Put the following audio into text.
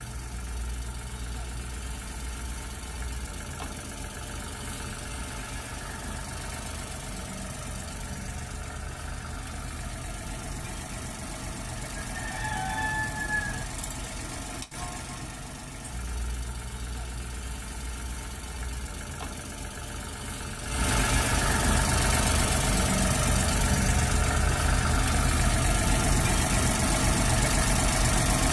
(no speech)